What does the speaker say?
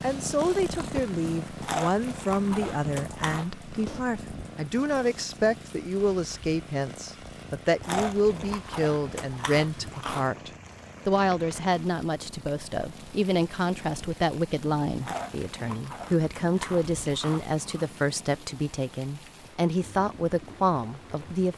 And so they took their leave, one from the other, and departed. I do not expect that you will escape hence, but that you will be killed and rent apart. The Wilders had not much to boast of, even in contrast with that wicked Line, the attorney, who had come to a decision as to the first step to be taken, and he thought with a qualm of the